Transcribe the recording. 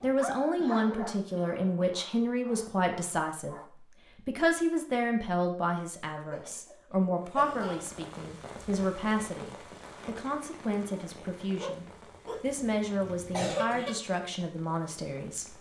There was only one particular in which Henry was quite decisive, because he was there impelled by his avarice, or more properly speaking, his rapacity, the consequence of his profusion. This measure was the entire destruction of the monasteries.